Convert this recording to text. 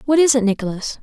What is it, Nicholas?